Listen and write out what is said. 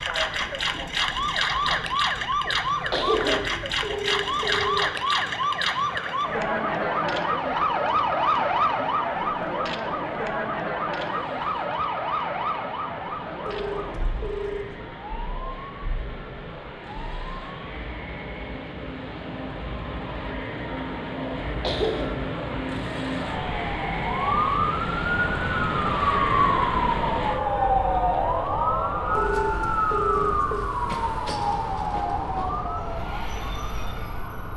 (no speech)